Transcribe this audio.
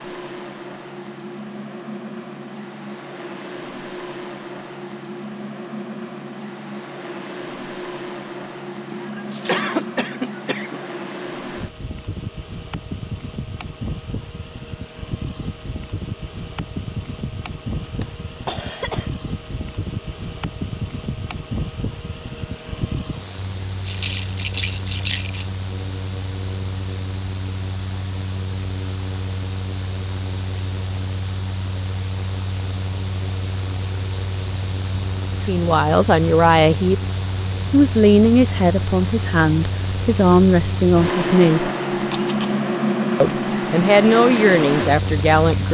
Meanwhile, on Uriah Heep, who was leaning his head upon his hand, his arm resting on his knee, and had no yearnings after gallant